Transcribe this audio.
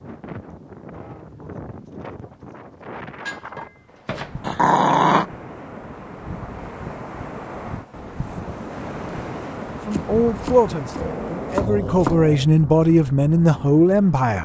Boy. From all floaters, from every corporation and body of men in the whole empire.